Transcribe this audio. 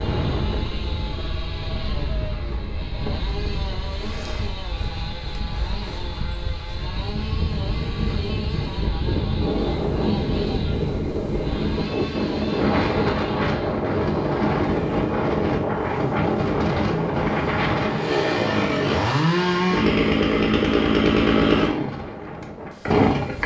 (no speech)